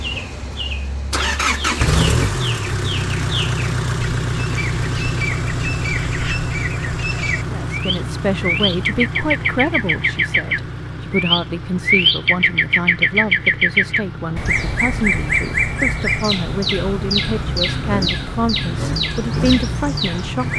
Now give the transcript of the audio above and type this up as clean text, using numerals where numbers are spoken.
In its special way to be quite credible, she said. She could hardly conceive of wanting the kind of love that was a state one could be cozened into. Thrust upon her with the old impetuous, candid fondness would have been to frighten and shock